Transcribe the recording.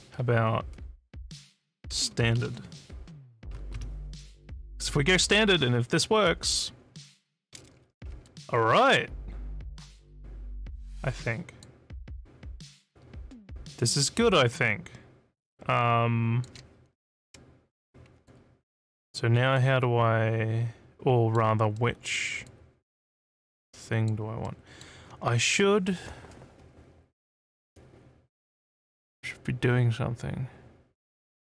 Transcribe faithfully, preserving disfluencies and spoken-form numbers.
How about standard? So if we go standard and if this works, all right, I think. This is good, I think. Um, so now how do I, or rather which thing do I want? I should, should be doing something.